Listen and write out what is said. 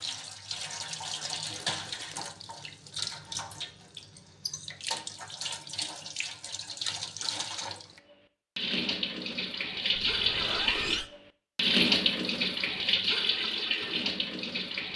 (no speech)